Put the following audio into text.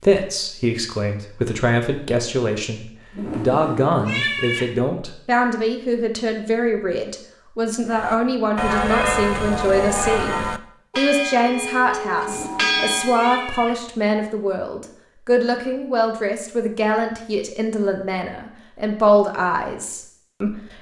"Fits," he exclaimed, with a triumphant gesticulation. "Doggone if it don't." Bounderby, who had turned very red, was the only one who did not seem to enjoy the scene. He was James Harthouse, a suave, polished man of the world, good-looking, well-dressed, with a gallant yet indolent manner, and bold eyes.